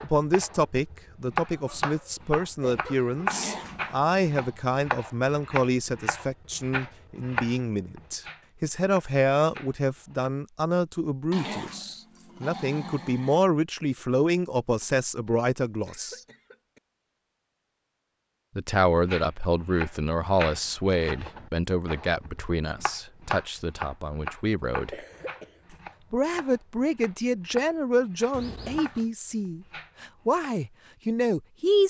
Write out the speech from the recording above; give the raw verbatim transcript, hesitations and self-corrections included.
Upon this topic, the topic of Smith's personal appearance, I have a kind of melancholy satisfaction in being minute. His head of hair would have done honour to a Brutus. Nothing could be more richly flowing or possess a brighter gloss. The tower that upheld Ruth and Norhalis swayed, bent over the gap between us, touched the top on which we rode. Brevet Brigadier General John A B C. Why, you know, he's